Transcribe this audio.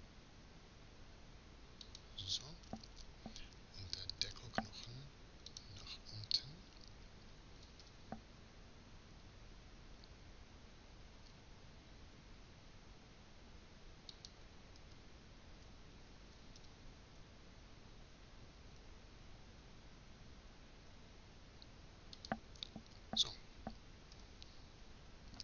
So. Und der Deckelknochen nach unten. So.